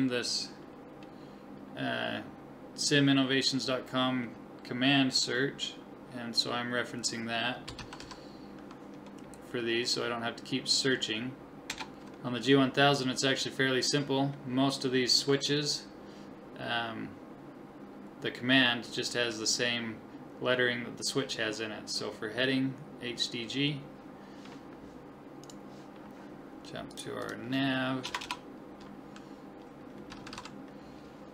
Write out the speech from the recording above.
this siminnovations.com command search, and so I'm referencing that for these so I don't have to keep searching. On the G1000 it's actually fairly simple. Most of these switches, the command just has the same lettering that the switch has in it. So for heading, HDG, jump to our nav,